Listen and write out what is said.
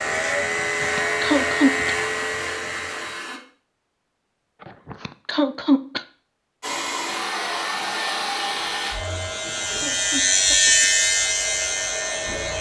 (no speech)